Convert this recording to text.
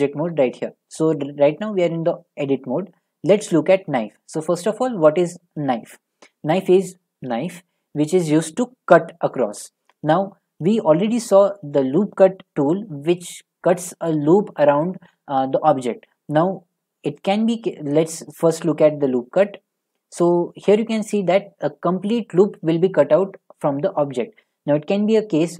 mode right here. So right now we are in the edit mode. Let's look at knife. So first of all, what is knife? Knife is knife which is used to cut across. Now we already saw the loop cut tool which cuts a loop around the object. Now it can be, let's first look at the loop cut. So here you can see that a complete loop will be cut out from the object. Now it can be a case